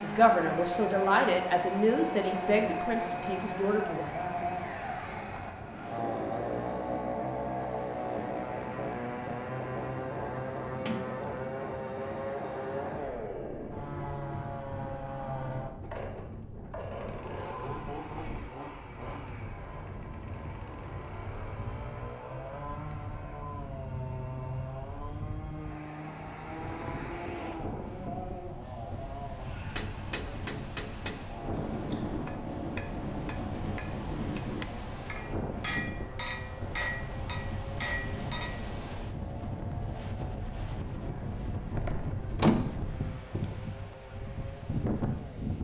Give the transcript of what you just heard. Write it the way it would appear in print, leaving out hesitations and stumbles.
The governor was so delighted at the news that he begged the prince to take his daughter to him.